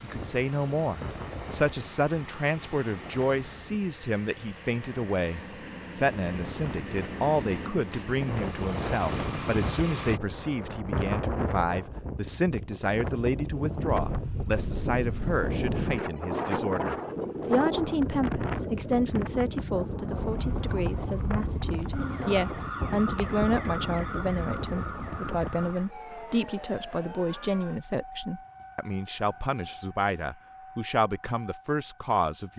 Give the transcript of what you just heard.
He could say no more. Such a sudden transport of joy seized him that he fainted away. Fetnah and the Syndic did all they could to bring him to himself, but as soon as they perceived he began to revive, the Syndic desired the lady to withdraw, lest the sight of her should heighten his disorder. The Argentine pampas extend from the 34th to the 40th degree of southern latitude. Yes, and to be grown up, my child, to venerate him, replied Glenarvan, deeply touched by the boy's genuine affection. That means shall punish Zobeide, who shall become the first cause of